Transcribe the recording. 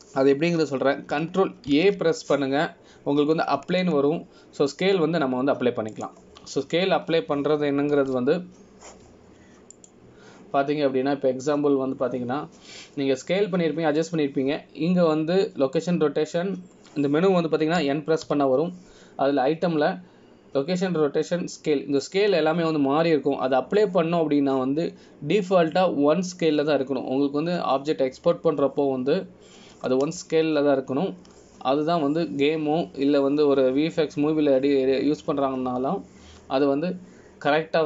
அது எப்படிங்கிறத சொல்கிறேன். கண்ட்ரோல் A ப்ரெஸ் பண்ணுங்கள், உங்களுக்கு வந்து அப்ளைன்னு வரும். ஸோ ஸ்கேல் வந்து நம்ம வந்து அப்ளை பண்ணிக்கலாம். ஸோ ஸ்கேல் அப்ளை பண்ணுறது என்னங்கிறது வந்து பார்த்தீங்க அப்படின்னா, இப்போ எக்ஸாம்பிள் வந்து பார்த்தீங்கன்னா நீங்கள் ஸ்கேல் பண்ணியிருப்பீங்க, அட்ஜஸ்ட் பண்ணியிருப்பீங்க. இங்கே வந்து லொக்கேஷன் ரொட்டேஷன் இந்த மெனு வந்து பார்த்தீங்கன்னா N ப்ரெஸ் பண்ண வரும். அதில் ஐட்டமில் லொக்கேஷன் ரொட்டேஷன் ஸ்கேல், இந்த ஸ்கேல் எல்லாமே வந்து மாறி இருக்கும். அது அப்ளை பண்ணோம் அப்படின்னா வந்து டிஃபால்ட்டாக 1 ஸ்கேலில் தான் இருக்கணும். உங்களுக்கு வந்து ஆப்ஜெக்ட் எக்ஸ்போர்ட் பண்ணுறப்போ வந்து அது 1 ஸ்கேலில் தான் இருக்கணும். அதுதான் வந்து கேமோ இல்லை வந்து ஒரு VFX மூவியில் யூஸ் பண்ணுறாங்கனாலும் அது வந்து கரெக்டாக